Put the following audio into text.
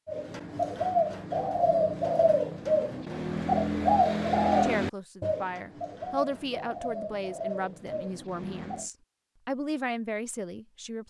Chair close to the fire, held her feet out toward the blaze and rubbed them in his warm hands. "I believe I am very silly," she replied.